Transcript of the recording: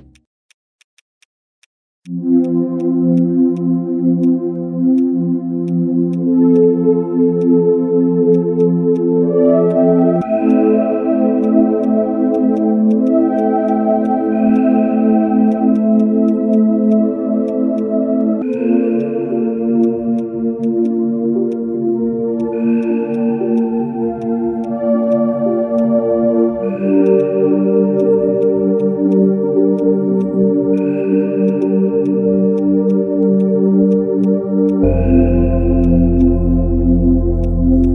(no speech)